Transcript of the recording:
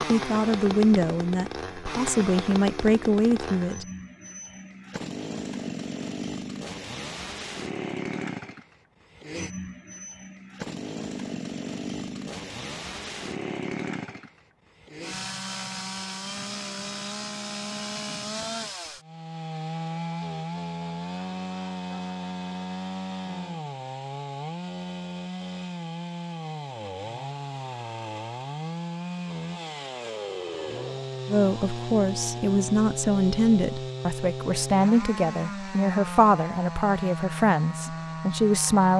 He thought of the window and that possibly he might break away through it. Though, of course, it was not so intended. Northwick were standing together near her father and a party of her friends, and she was smiling